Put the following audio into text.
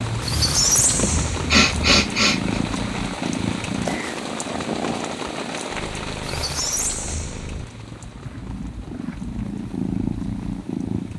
(no speech)